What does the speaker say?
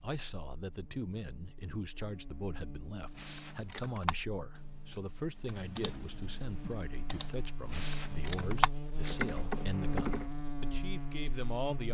I saw that the two men, in whose charge the boat had been left, had come on shore, so the first thing I did was to send Friday to fetch from it the oars, the sail, and the gun. The chief gave them all the